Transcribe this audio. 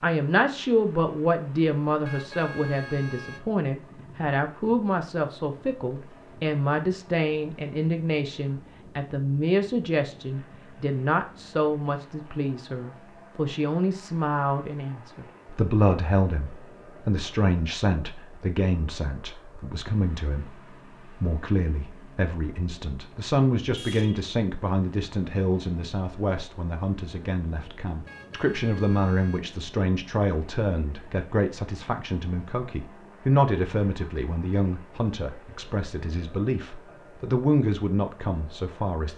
I am not sure but what dear mother herself would have been disappointed had I proved myself so fickle, and my disdain and indignation at the mere suggestion did not so much displease her, for she only smiled and answered. The blood held him, and the strange scent, the game scent, that was coming to him more clearly every instant. The sun was just beginning to sink behind the distant hills in the southwest when the hunters again left camp. The description of the manner in which the strange trail turned gave great satisfaction to Mukoki, who nodded affirmatively when the young hunter expressed it as his belief that the Woongas would not come so far as